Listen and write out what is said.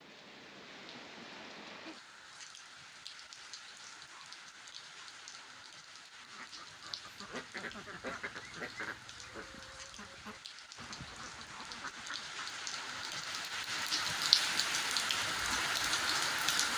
(no speech)